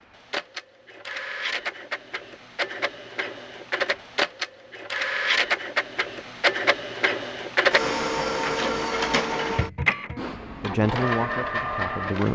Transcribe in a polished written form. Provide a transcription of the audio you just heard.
The gentleman walked up to the top of the room.